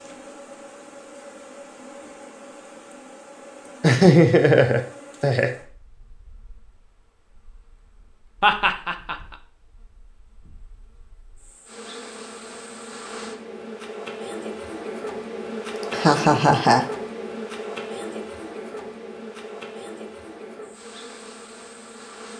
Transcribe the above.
Hahaha.